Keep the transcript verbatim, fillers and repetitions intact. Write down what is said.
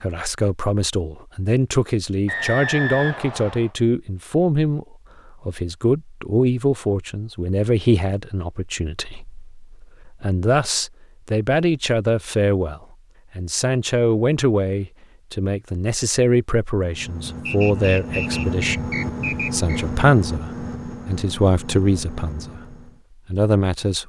Carrasco promised all, and then took his leave, charging Don Quixote to inform him of his good or evil fortunes whenever he had an opportunity. And thus they bade each other farewell, and Sancho went away to make the necessary preparations for their expedition. Sancho Panza and his wife Teresa Panza, and other matters